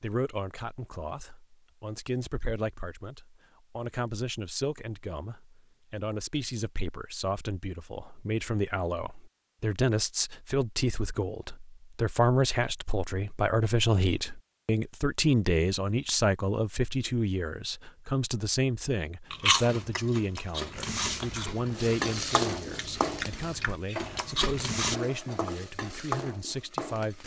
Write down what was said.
They wrote on cotton cloth, on skins prepared like parchment, on a composition of silk and gum, and on a species of paper, soft and beautiful, made from the aloe. Their dentists filled teeth with gold. Their farmers hatched poultry by artificial heat. 13 days on each cycle of 52 years comes to the same thing as that of the Julian calendar, which is 1 day in 4 years, and consequently supposes the duration of the year to be 365